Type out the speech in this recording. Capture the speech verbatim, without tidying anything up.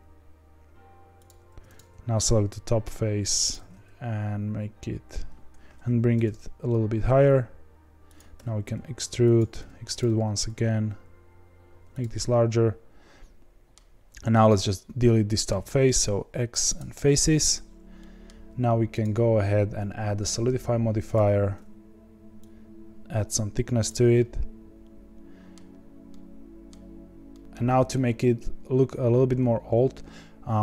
Now select the top face and make it and bring it a little bit higher. Now we can extrude, extrude once again, make this larger. And now let's just delete this top face, so X and faces. Now we can go ahead and add a solidify modifier, add some thickness to it. And now to make it look a little bit more old,